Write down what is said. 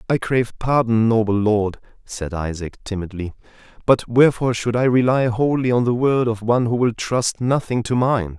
"I crave pardon, noble lord," said Isaac timidly, "but wherefore should I rely wholly on the word of one who will trust nothing to mine?"